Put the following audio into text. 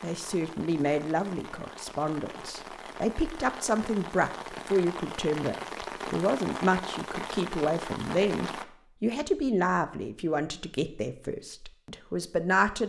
They certainly made lovely correspondence. They picked up something bright before you could turn round. There wasn't much you could keep away from them. You had to be lively if you wanted to get there first. It was benighted